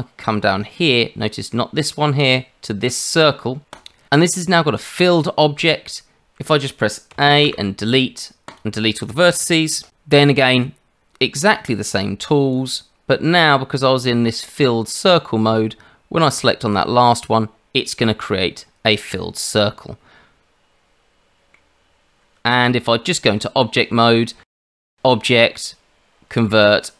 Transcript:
come down here, notice not this one here, to this circle, and this has now got a filled object. If I just press A and delete all the vertices, then again, exactly the same tools, but now because I was in this filled circle mode, when I select on that last one, it's going to create a filled circle. And if I just go into object mode, object, convert,